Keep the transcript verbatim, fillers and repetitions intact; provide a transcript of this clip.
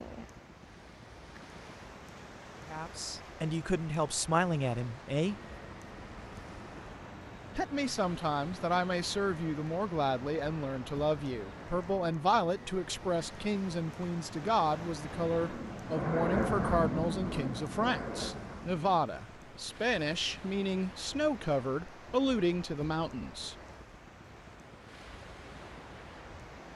Perhaps. And you couldn't help smiling at him, eh? Tempt me sometimes, that I may serve you the more gladly and learn to love you. Purple and violet, to express kings and queens to God, was the color of mourning for cardinals and kings of France. Nevada. Spanish, meaning snow-covered, alluding to the mountains.